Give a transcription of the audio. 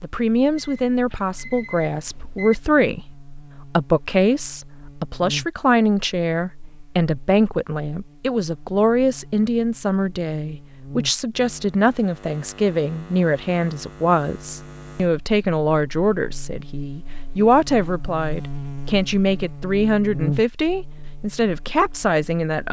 The premiums within their possible grasp were 3: a bookcase, a plush reclining chair, and a banquet lamp. It was a glorious Indian summer day, which suggested nothing of Thanksgiving, near at hand as it was. "You have taken a large order," said he. "You ought to have replied, 'Can't you make it 350?' instead of capsizing in that